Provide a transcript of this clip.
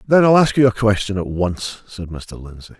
Then I'll ask you a question at once, said Mr. Lindsay.